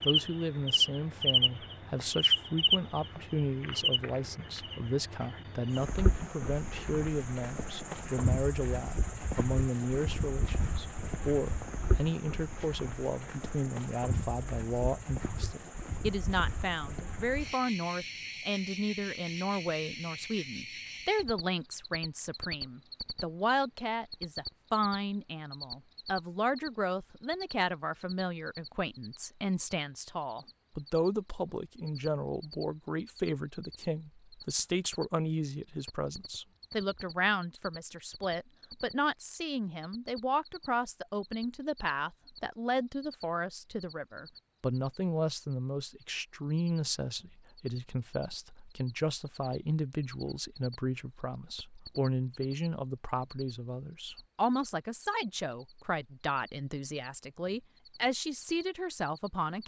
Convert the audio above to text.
Those who live in the same family have such frequent opportunities of license of this kind that nothing can prevent purity of manners or marriage allowed among the nearest relations, or any intercourse of love between them ratified by law and custom. It is not found very far north, and neither in Norway nor Sweden. There the lynx reigns supreme. The wildcat is a fine animal, of larger growth than the cat of our familiar acquaintance, and stands tall. But though the public in general bore great favor to the king, the states were uneasy at his presence. They looked around for Mr. Split, but not seeing him, they walked across the opening to the path that led through the forest to the river. But nothing less than the most extreme necessity, it is confessed, can justify individuals in a breach of promise, or an invasion of the properties of others. Almost like a sideshow, cried Dot enthusiastically, as she seated herself upon a